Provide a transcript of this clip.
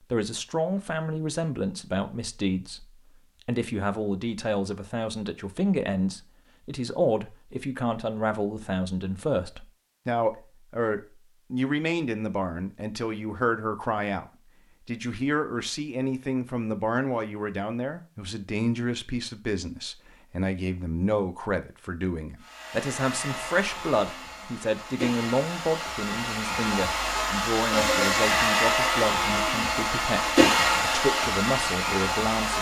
There is a strong family resemblance about misdeeds, and if you have all the details of 1,000 at your finger ends, it is odd if you can't unravel the 1,001st. Now, you remained in the barn until you heard her cry out. Did you hear or see anything from the barn while you were down there? It was a dangerous piece of business, and I gave them no credit for doing it. Let us have some fresh blood, he said, digging a long bodkin into his finger and drawing off the resulting drop of blood from the country pipette, a twitch of a muscle or a glance